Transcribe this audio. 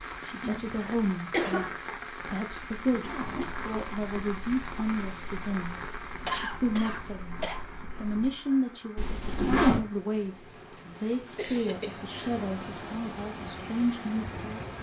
She tried to go home, but perhaps preferred, for there was a deep unrest within. She could not think. The premonition that she was at the crossing of the ways, a vague fear of the shadows that hung about the strange new path,